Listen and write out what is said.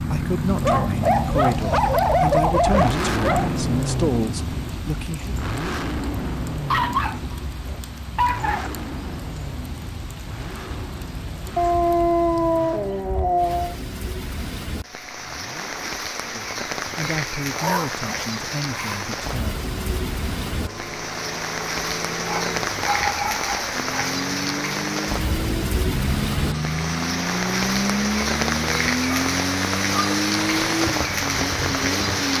I could not remain in the corridor, and I returned to my place in the stalls, looking and I paid no attention to anything but her.